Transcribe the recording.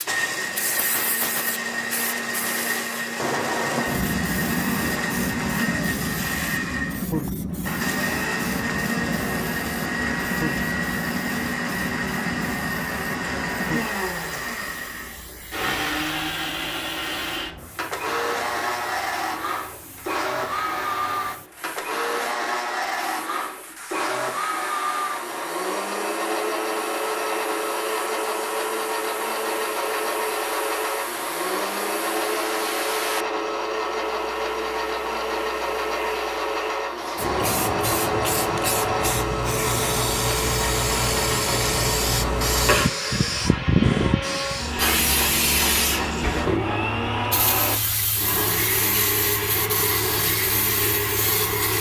(no speech)